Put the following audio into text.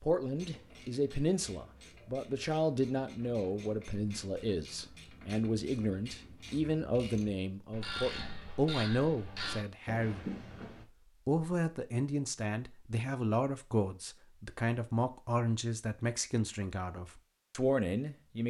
Portland is a peninsula, but the child did not know what a peninsula is, and was ignorant even of the name of Portland. "Oh, I know," said Harry. "Over at the Indian stand, they have a lot of gourds, the kind of mock oranges that Mexicans drink out of." Sworn in, you may